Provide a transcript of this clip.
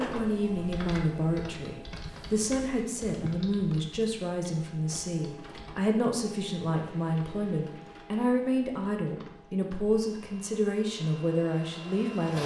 One evening in my laboratory, the sun had set and the moon was just rising from the sea. I had not sufficient light for my employment, and I remained idle in a pause of consideration of whether I should leave my